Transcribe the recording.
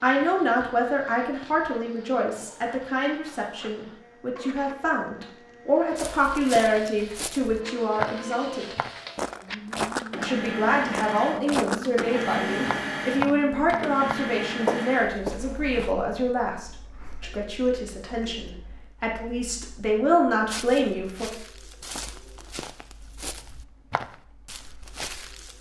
I know not whether I can heartily rejoice at the kind reception which you have found, or at the popularity to which you are exalted. I should be glad to have all England surveyed by you, if you would impart your observations and narratives as agreeable as your last, which gratuitous attention. At least they will not blame you for